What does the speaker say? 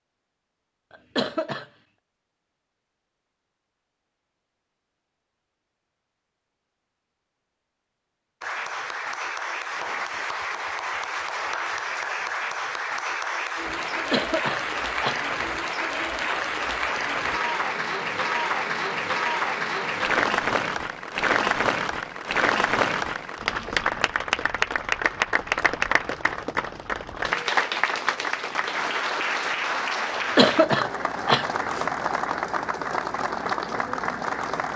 (no speech)